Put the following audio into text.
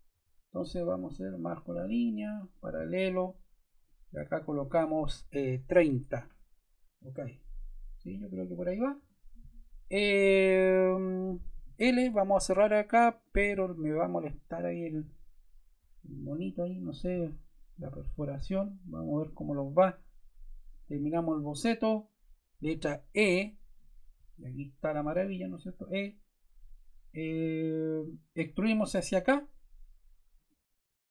Entonces vamos a hacer, marco la línea, paralelo, y acá colocamos 30. Ok, ¿sí? Yo creo que por ahí va. L, vamos a cerrar acá, pero me va a molestar ahí el monito ahí, no sé, la perforación. Vamos a ver cómo nos va. Terminamos el boceto. Letra E, y aquí está la maravilla, ¿no es cierto? Extruimos hacia acá.